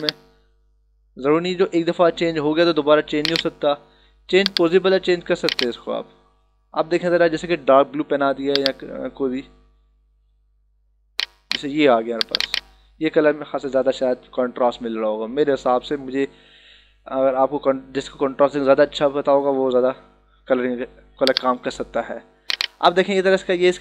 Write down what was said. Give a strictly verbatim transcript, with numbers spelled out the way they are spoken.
में। ज़रूरी नहीं जो एक दफ़ा चेंज हो गया तो दोबारा चेंज नहीं हो सकता, चेंज पॉसिबल है, चेंज कर सकते हैं इसको आप। आप देखें ज़रा, जैसे कि डार्क ब्लू पहना दिया या कोई भी, जैसे ये आ गया मेरे पास, ये कलर में खासा ज़्यादा शायद कंट्रास्ट मिल रहा होगा मेरे हिसाब से। मुझे अगर आपको जिसको कंट्रास्टिंग ज़्यादा अच्छा पता होगा वो ज़्यादा कलरिंग कलर काम कर सकता है। आप देखें इधर इसका ये